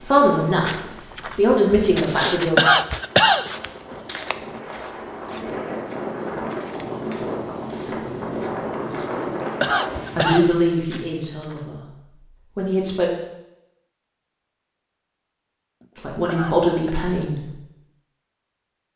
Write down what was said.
Further than that, beyond admitting the fact that you're... I do believe he is, however. When he had spoke like one in bodily pain.